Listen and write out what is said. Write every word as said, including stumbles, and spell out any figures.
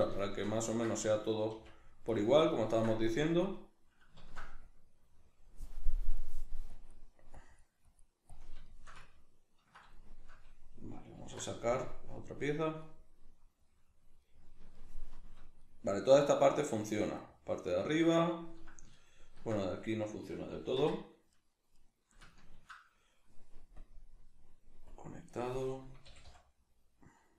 para que más o menos sea todo por igual, como estábamos diciendo. Vale, vamos a sacar la otra pieza. Vale, toda esta parte funciona, parte de arriba, bueno, de aquí no funciona del todo. Conectado.